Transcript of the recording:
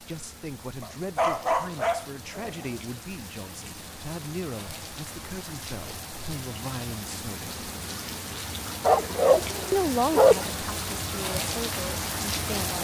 Just think what a dreadful climax for a tragedy it would be, Johnson, to have Nero, as the curtain fell, playing a violin solo. No longer have to pass this through a soldier and stand on.